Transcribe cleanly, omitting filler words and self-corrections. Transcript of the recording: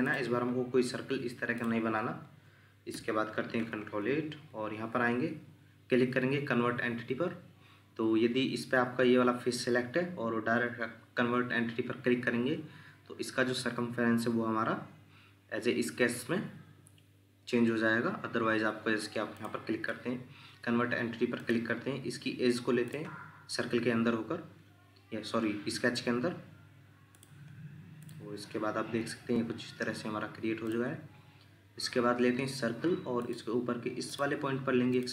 ना, इस बार हमको कोई सर्कल इस तरह का नहीं बनाना। इसके बाद करते हैं Ctrl+8 और यहाँ पर आएंगे, क्लिक करेंगे कन्वर्ट एंटिटी पर। तो यदि इस पर आपका ये वाला फेस सेलेक्ट है और डायरेक्ट कन्वर्ट एंटिटी पर क्लिक करेंगे तो इसका जो सर्कमफेरेंस है वो हमारा एज ए इस केस में चेंज हो जाएगा। अदरवाइज आपको जैसे कि आप यहाँ पर क्लिक करते हैं, कन्वर्ट एंटिटी पर क्लिक करते हैं, इसकी एज को लेते हैं सर्कल के अंदर होकर, या सॉरी स्केच के अंदर। तो इसके बाद आप देख सकते हैं कुछ इस तरह से हमारा क्रिएट हो चुका है। इसके बाद लेते हैं सर्कल और इसके ऊपर के इस वाले पॉइंट पर लेंगे